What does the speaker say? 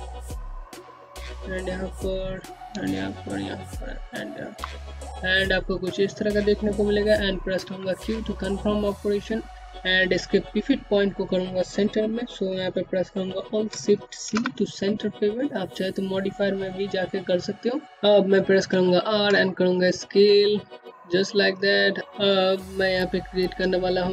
And यहाँ पर and आपको कुछ इस तरह का देखने को मिलेगा। एंड प्रेस करूँगा Q to confirm operation and इसके पिवट पॉइंट को करूँगा सेंटर में। सो यहाँ पे प्रेस करूँगा Alt Shift C to centre pivot. आप चाहे तो मॉडिफायर में भी जाके कर सकते हो। अब मैं प्रेस करूँगा R एंड करूँगा स्केल जस्ट लाइक दैट। अब मैं यहाँ पे क्रिएट करने वाला हूँ